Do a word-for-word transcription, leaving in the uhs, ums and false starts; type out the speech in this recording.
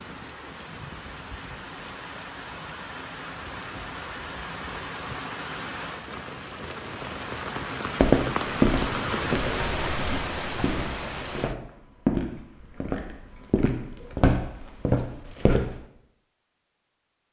(no speech)